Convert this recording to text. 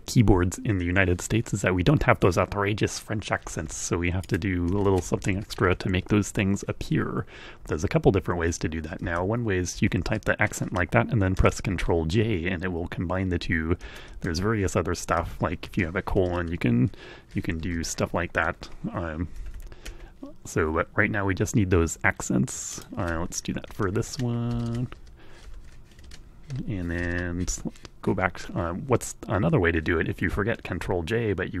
keyboards in the United States is that we don't have those outrageous French accents, so we have to do a little something extra to make those things appear. There's a couple different ways to do that now. One way is you can type the accent like that and then press Ctrl-J and it will combine the two. There's various other stuff, like if you have a colon, you can do stuff like that. So right now we just need those accents. Let's do that for this one. And then go back. What's another way to do it? If you forget Ctrl-J, but you